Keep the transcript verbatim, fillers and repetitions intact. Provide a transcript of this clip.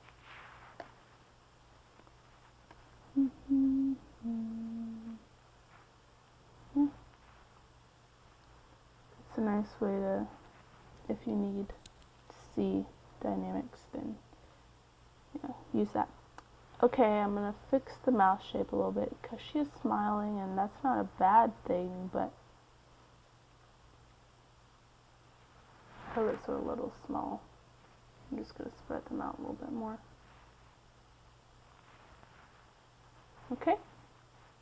It's a nice way to, if you need to see dynamics, then you know, use that. Okay, I'm going to fix the mouth shape a little bit because she is smiling, and that's not a bad thing, but her lips are a little small. I'm just going to spread them out a little bit more. Okay,